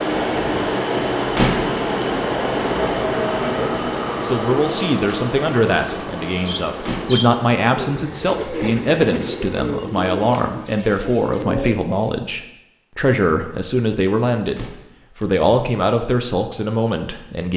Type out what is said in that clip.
Silver will see there's something under that, and the game's up. Would not my absence itself be an evidence to them of my alarm, and therefore of my fatal knowledge? Treasure, as soon as they were landed, for they all came out of their sulks in a moment, and